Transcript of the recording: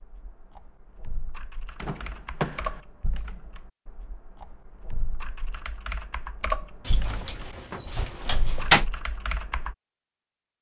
(no speech)